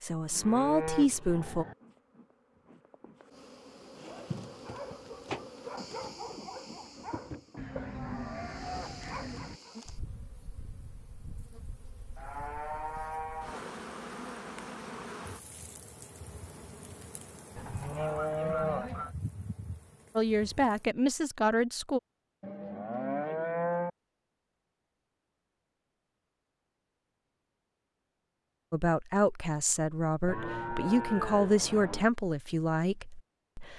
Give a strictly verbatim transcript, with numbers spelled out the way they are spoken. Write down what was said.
So a small teaspoonful. Years back at Missus Goddard's school. About outcasts, said Robert, but you can call this your temple if you like.